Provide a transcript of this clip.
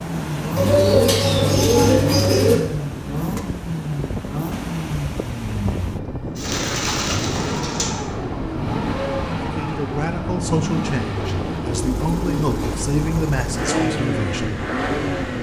Radical social change as the only hope of saving the masses from starvation.